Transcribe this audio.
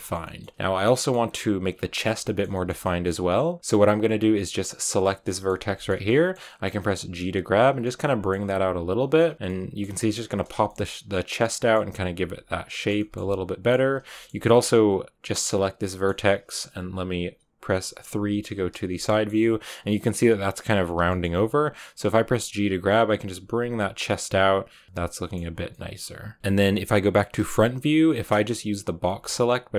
defined. Now I also want to make the chest a bit more defined as well. So what I'm going to do is just select this vertex right here. I can press G to grab and just kind of bring that out a little bit. And you can see it's just going to pop the chest out and kind of give it that shape a little bit better. You could also just select this vertex and let me press 3 to go to the side view, and you can see that that's kind of rounding over. So if I press G to grab, I can just bring that chest out. That's looking a bit nicer. And then if I go back to front view, if I just use the box select by